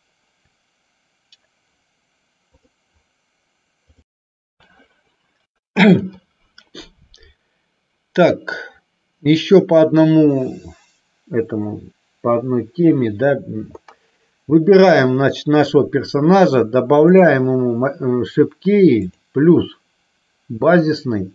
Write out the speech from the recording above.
Так, еще по одной теме, да, выбираем, значит, нашего персонажа, добавляем ему шипкей плюс базисный.